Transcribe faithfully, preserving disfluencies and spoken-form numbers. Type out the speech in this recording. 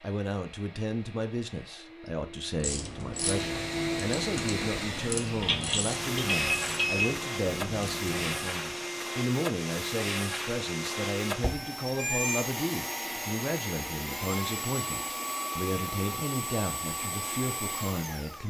I went out to attend to my business, I ought to say, to my pleasure, and as I did not return home until after midnight, I went to bed without seeing anything. In the morning I said in his presence that I intended to call upon Labadie to congratulate him upon his appointment, for he entertained any doubt as to the fearful crime I had committed.